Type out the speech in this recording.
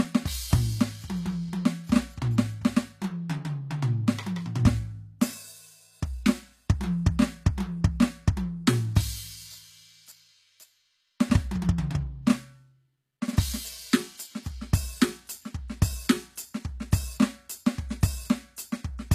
(no speech)